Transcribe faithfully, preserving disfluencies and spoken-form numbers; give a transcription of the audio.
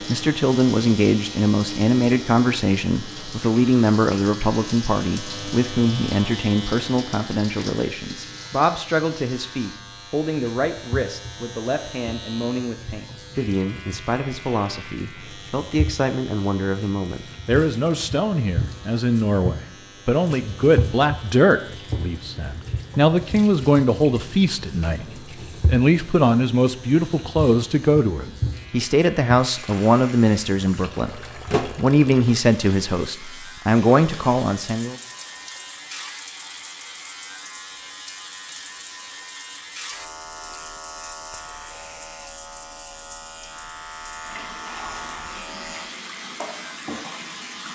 Mister Tilden was engaged in a most animated conversation with a leading member of the Republican Party, with whom he entertained personal confidential relations. Bob struggled to his feet, holding the right wrist with the left hand and moaning with pain. Vivian, in spite of his philosophy, felt the excitement and wonder of the moment. There is no stone here, as in Norway, but only good black dirt, Leif said. Now the king was going to hold a feast at night, and Leif put on his most beautiful clothes to go to it. He stayed at the house of one of the ministers in Brooklyn. One evening he said to his host, "I am going to call on Samuel."